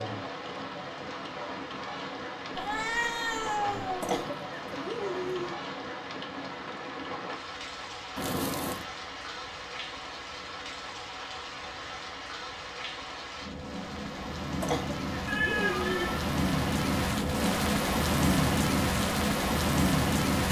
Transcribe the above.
(no speech)